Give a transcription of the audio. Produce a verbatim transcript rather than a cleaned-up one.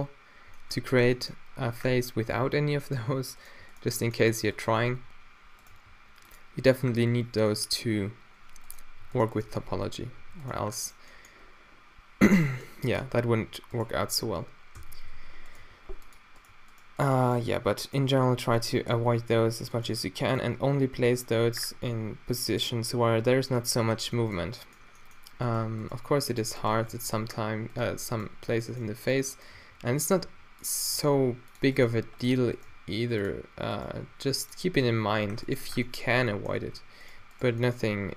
to create a face without any of those, just in case you're trying. You definitely need those to work with topology, or else yeah, that wouldn't work out so well. Uh, yeah, but in general try to avoid those as much as you can, and only place those in positions where there's not so much movement. Um, of course it is hard at some time, uh, some places in the face, and it's not so big of a deal either. Uh, just keep it in mind if you can avoid it, but nothing